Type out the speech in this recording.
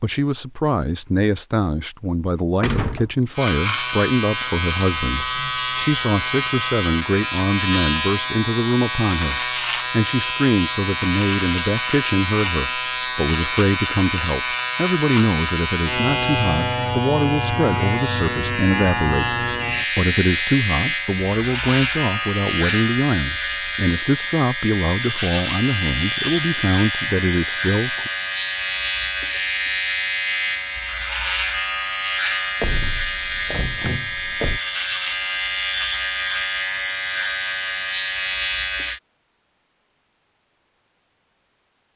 But she was surprised, nay astonished, when by the light of the kitchen fire, brightened up for her husband, she saw 6 or 7 great armed men burst into the room upon her, and she screamed so that the maid in the back kitchen heard her, but was afraid to come to help. Everybody knows that if it is not too hot, the water will spread over the surface and evaporate. But if it is too hot, the water will glance off without wetting the iron, and if this drop be allowed to fall on the hand, it will be found that it is still